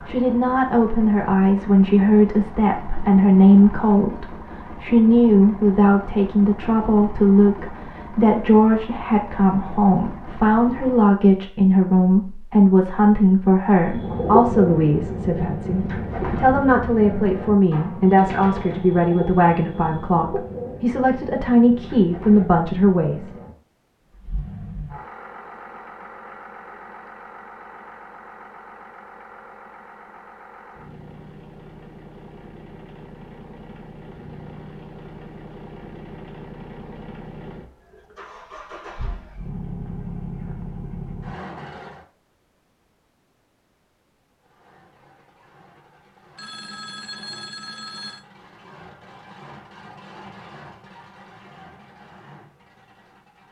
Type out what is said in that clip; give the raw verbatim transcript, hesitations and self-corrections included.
She did not open her eyes when she heard a step and her name called. She knew, without taking the trouble to look, that George had come home, found her luggage in her room, and was hunting for her. "Also, Louise," said Patsy, "tell them not to lay a plate for me, and ask Oscar to be ready with the wagon at five o'clock." He selected a tiny key from the bunch at her waist.